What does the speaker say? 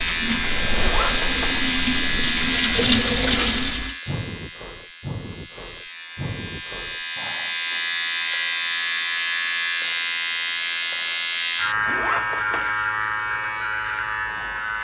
(no speech)